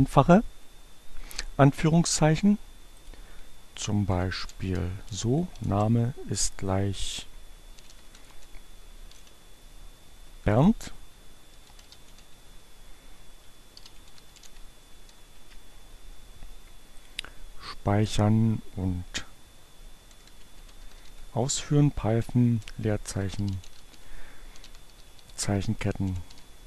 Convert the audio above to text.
einfache Anführungszeichen. Zum Beispiel so, Name ist gleich Bernd. Speichern und ausführen, Python, Leerzeichen, Zeichenketten